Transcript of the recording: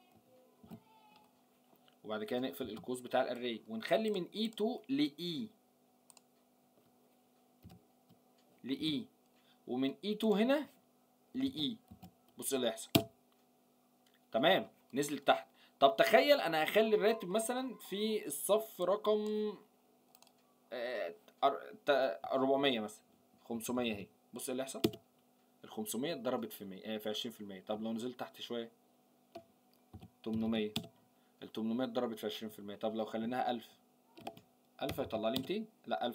وبعد كده نقفل القوس بتاع الاري ونخلي من E2 ل E ومن E2 هنا ل E. بص اللي هيحصل. تمام نزلت تحت. طب تخيل انا هخلي الراتب مثلا في الصف رقم 400 مثلا 500 اهي. بص اللي هيحصل. ال 500 اتضربت في 20%. طب لو نزلت تحت شويه 800 ال 800 اتضربت في 20%. طب لو خليناها 1000 هيطلع لي 200. لا 1000